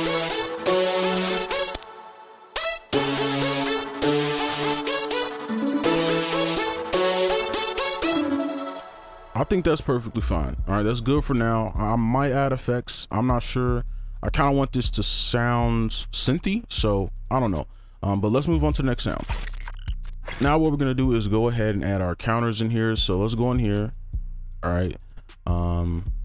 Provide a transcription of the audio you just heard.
I think that's perfectly fine. All right, that's good for now. I might add effects. I'm not sure. I kind of want this to sound synthy, so I don't know. But let's move on to the next sound. Now what we're gonna do is go ahead and add our counters in here. So let's go in here. All right.